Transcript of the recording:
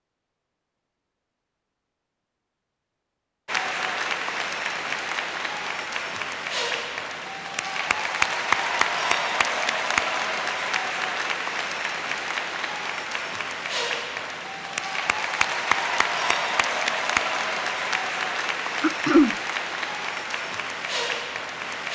(no speech)